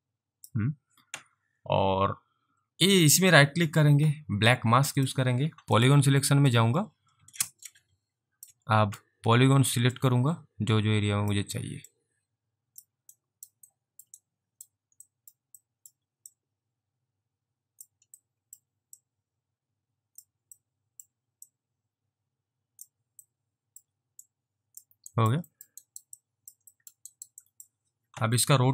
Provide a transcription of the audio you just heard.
और ये इसमें राइट क्लिक करेंगे, ब्लैक मास्क यूज़ करेंगे, पॉलीगॉन सिलेक्शन में जाऊंगा, अब पॉलीगॉन सिलेक्ट करूंगा जो जो एरिया में मुझे चाहिए। हो गया। अब इसका